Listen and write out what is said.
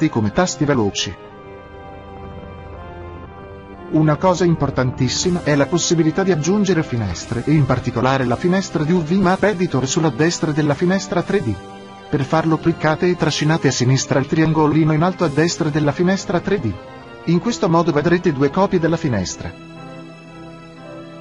fatti come tasti veloci. Una cosa importantissima è la possibilità di aggiungere finestre e in particolare la finestra di UV Map Editor sulla destra della finestra 3D. Per farlo cliccate e trascinate a sinistra il triangolino in alto a destra della finestra 3D. In questo modo vedrete due copie della finestra.